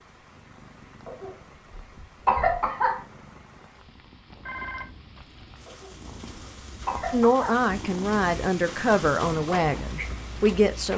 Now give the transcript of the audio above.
Nor I can ride under cover on a wagon. We get so